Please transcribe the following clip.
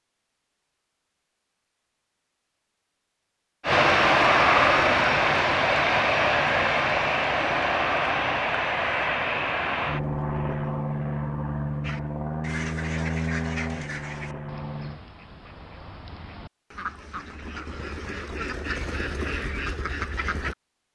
(no speech)